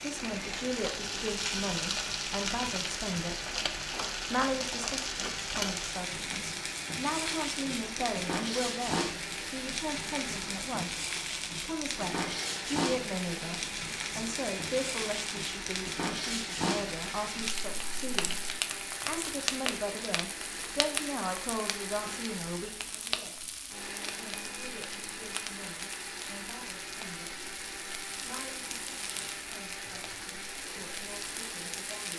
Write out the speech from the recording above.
This month Juliet gives money and Basil spends it. Mallory is suspicious of excitement. Now the house meeting is going and Will there. He returns Kensington at once. Thomas went, Juliet ran over, and so, fearful lest he should be accused of murder, asked me to stop proceedings. As to get money by the will, don't you know I told his Aunt Selina a week ago?